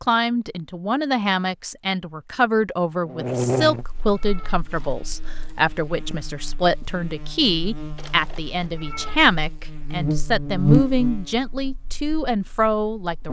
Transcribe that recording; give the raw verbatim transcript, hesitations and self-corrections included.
climbed into one of the hammocks and were covered over with silk-quilted comfortables, after which Mister Split turned a key at the end of each hammock and set them moving gently to and fro like the